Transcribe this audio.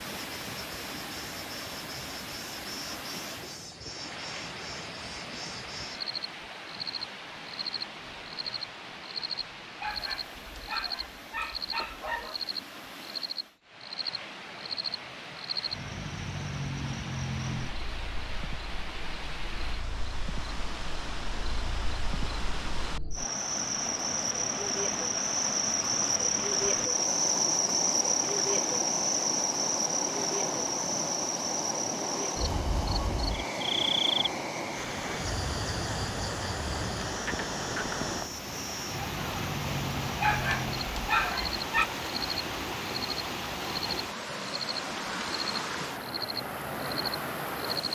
(no speech)